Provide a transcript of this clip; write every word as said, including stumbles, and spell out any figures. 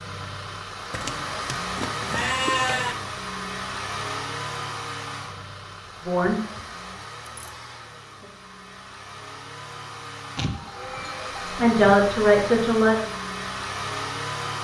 Born. Angelic to write such a letter.